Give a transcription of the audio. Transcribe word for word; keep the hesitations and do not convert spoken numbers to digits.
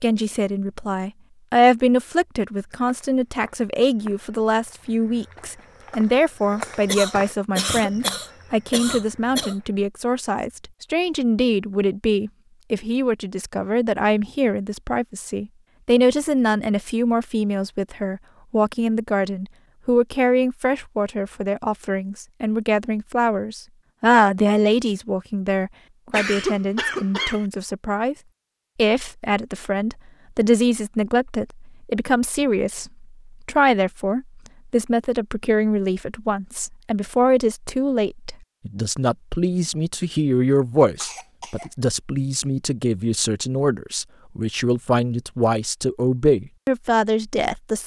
Genji said in reply. I have been afflicted with constant attacks of ague for the last few weeks, and therefore, by the advice of my friend, I came to this mountain to be exorcised. Strange indeed would it be if he were to discover that I am here in this privacy. They noticed a nun and a few more females with her, walking in the garden, who were carrying fresh water for their offerings, and were gathering flowers. Ah, there are ladies walking there, cried the attendants in tones of surprise. If, added the friend, the disease is neglected, it becomes serious. Try, therefore, this method of procuring relief at once, and before it is too late. It does not please me to hear your voice, but it does please me to give you certain orders, which you will find it wise to obey. Her father's death, the